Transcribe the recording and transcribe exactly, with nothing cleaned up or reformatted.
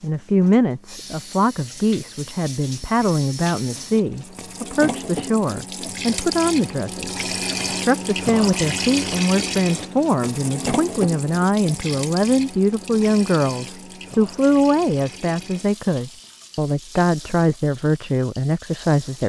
In a few minutes, a flock of geese which had been paddling about in the sea approached the shore and put on the dresses, struck the sand with their feet, and were transformed in the twinkling of an eye into eleven beautiful young girls who flew away as fast as they could. Well, that God tries their virtue and exercises their